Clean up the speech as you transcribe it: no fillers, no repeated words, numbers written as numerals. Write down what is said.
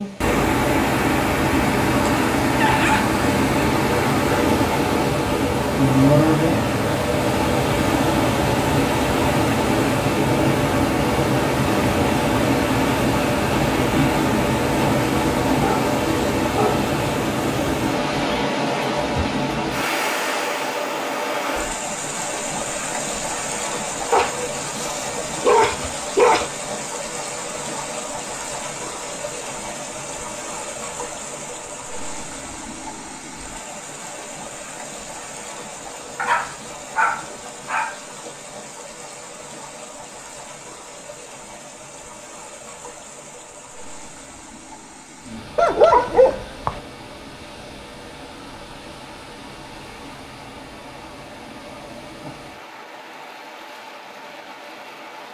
(no speech)